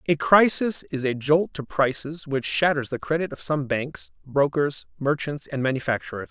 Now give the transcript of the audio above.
A crisis is a jolt to prices which shatters the credit of some banks, brokers, merchants, and manufacturers.